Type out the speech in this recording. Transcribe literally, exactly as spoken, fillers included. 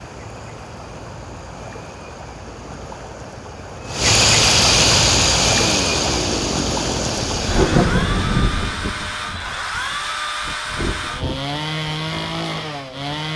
(no speech)